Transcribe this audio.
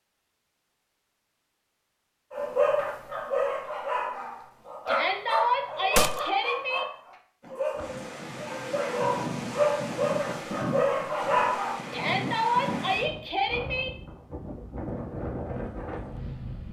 (no speech)